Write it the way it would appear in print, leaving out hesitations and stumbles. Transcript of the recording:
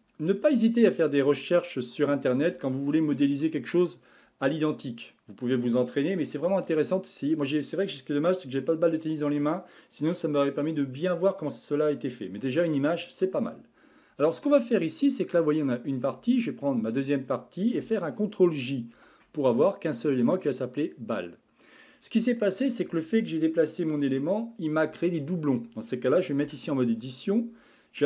Ne pas hésiter à faire des recherches sur Internet quand vous voulez modéliser quelque chose à l'identique. Vous pouvez vous entraîner, mais c'est vraiment intéressant d'essayer. Moi, c'est vrai que ce qui est dommage, c'est que j'ai pas de balle de tennis dans les mains. Sinon, ça m'aurait permis de bien voir comment cela a été fait. Mais déjà, une image, c'est pas mal. Alors, ce qu'on va faire ici, c'est que là, vous voyez, on a une partie. Je vais prendre ma deuxième partie et faire un CTRL-J pour avoir qu'un seul élément qui va s'appeler balle. Ce qui s'est passé, c'est que le fait que j'ai déplacé mon élément, il m'a créé des doublons. Dans ces cas-là, je vais mettre ici en mode édition.